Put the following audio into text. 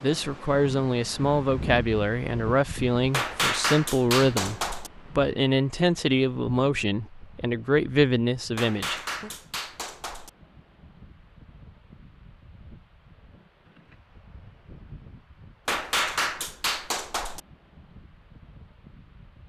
This requires only a small vocabulary and a rough feeling for simple rhythm, but an intensity of emotion and a great vividness of image.